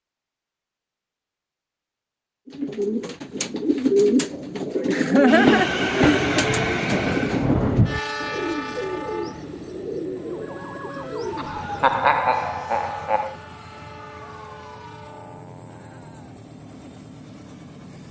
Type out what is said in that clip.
(no speech)